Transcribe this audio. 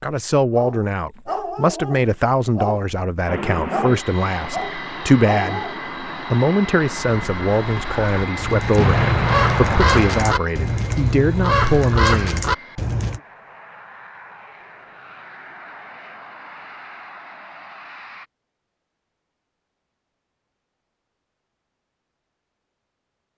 Gotta sell Waldron out. Must have made $1,000 out of that account, first and last. Too bad. A momentary sense of Waldron's calamity swept over him, but quickly evaporated. He dared not pull on the reins.